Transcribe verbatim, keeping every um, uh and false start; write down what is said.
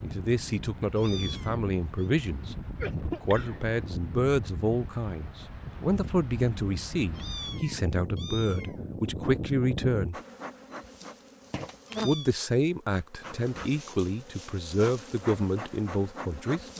Into this he took not only his family and provisions, but quadrupeds and birds of all kinds. When the flood began to recede, he sent out a bird, which quickly returned. Would the same act tend equally to preserve the government in both countries?